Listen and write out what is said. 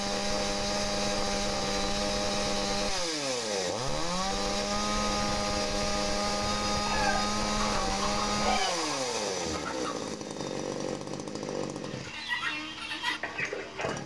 (no speech)